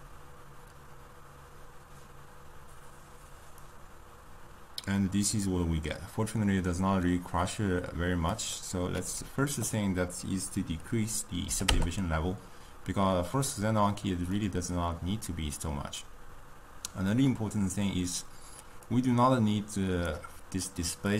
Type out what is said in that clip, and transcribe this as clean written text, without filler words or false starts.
And this is what we get. Fortunately, it does not really crush very much. So let's first thing that is to decrease the subdivision level, because first Xenon key, it really does not need to be so much. Another important thing is we do not need this display